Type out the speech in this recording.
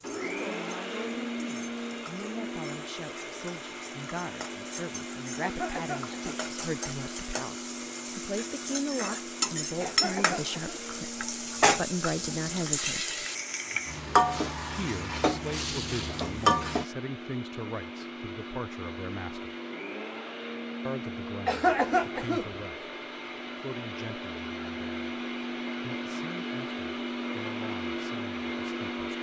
So, my daily routine. A normal followed shouts of soldiers and guards and servants and the rapid pattering of feet was heard throughout the palace. He placed the key in the lock, and the bolt turned with a sharp click. Button Bright did not hesitate. Here, slaves were busy in the morning, setting things to rights for the departure of their master. Guards of the ground, the painful rest, floating gently over the undead. And at the same instant, an alarm sounded at the sleepers'